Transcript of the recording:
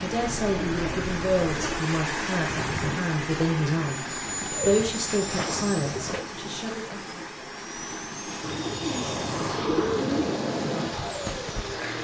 I dare say that you would have given words for my heart out of her hand within his arm. Though she still kept silence, she shuddered up.